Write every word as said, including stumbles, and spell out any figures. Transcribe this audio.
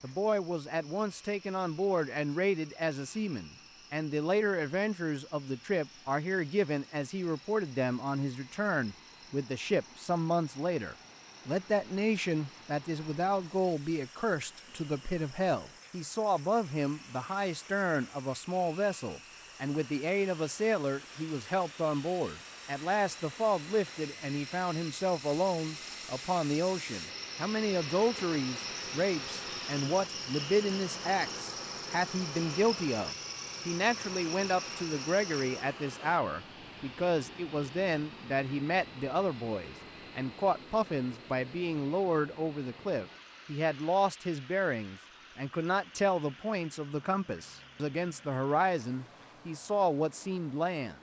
The boy was at once taken on board and rated as a seaman, and the later adventures of the trip are here given as he reported them on his return with the ship some months later. "Let that nation that is without gold be accursed to the pit of hell." He saw above him the high stern of a small vessel, and with the aid of a sailor he was helped on board. At last the fog lifted, and he found himself alone upon the ocean. How many adulteries, rapes, and what libidinous acts hath he been guilty of? He naturally went up to the Gregory at this hour, because it was then that he met the other boys, and caught Puffins by being lowered over the cliff. He had lost his bearings, and could not tell the points of the compass. Against the horizon he saw what seemed land.